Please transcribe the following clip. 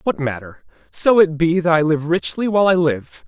What matter? So it be that I live richly while I live.